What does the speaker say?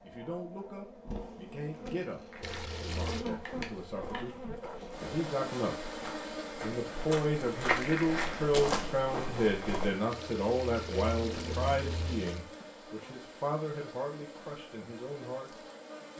If you don't look up, you can't get up. Remarked that Philosophical. And he got up. In the poise of his little curled crowned head did there not sit all that wild prize being which his father had hardly crushed in his own heart?